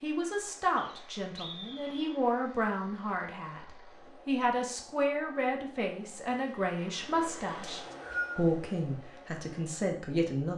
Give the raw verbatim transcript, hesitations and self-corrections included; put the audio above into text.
He was a stout gentleman, and he wore a brown hard hat. He had a square red face and a greyish moustache. Poor King had to consent for yet another